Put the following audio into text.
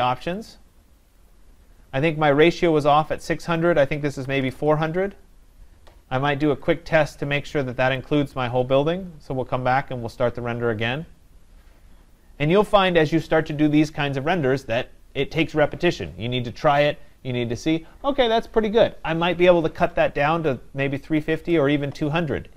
options. I think my ratio was off at 600. I think this is maybe 400. I might do a quick test to make sure that that includes my whole building. So we'll come back and we'll start the render again. And you'll find as you start to do these kinds of renders that it takes repetition. You need to try it. You need to see, okay, that's pretty good. I might be able to cut that down to maybe 350 or even 200.